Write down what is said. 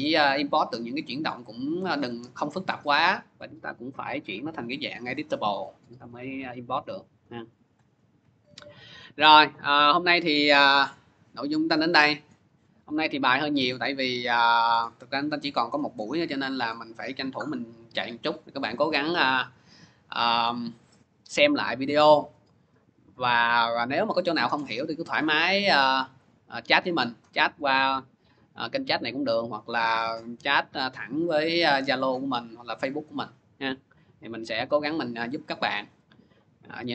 Chỉ import từ những cái chuyển động cũng không phức tạp quá, và chúng ta cũng phải chuyển nó thành cái dạng editable chúng ta mới import được ha. Rồi hôm nay thì nội dung ta đến đây. Hôm nay thì bài hơi nhiều, tại vì thực ra chúng ta chỉ còn có một buổi nữa, cho nên là mình phải tranh thủ mình chạy một chút. Các bạn cố gắng xem lại video, và nếu mà có chỗ nào không hiểu thì cứ thoải mái chat với mình, chat qua kênh chat này cũng được, hoặc là chat thẳng với Zalo của mình hoặc là Facebook của mình nha. Thì mình sẽ cố gắng mình giúp các bạn.